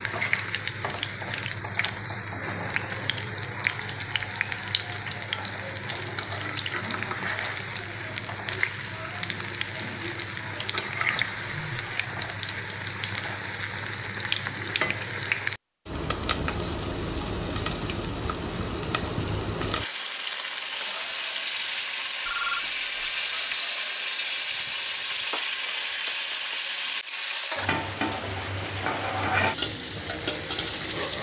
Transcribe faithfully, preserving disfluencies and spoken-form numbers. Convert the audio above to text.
(no speech)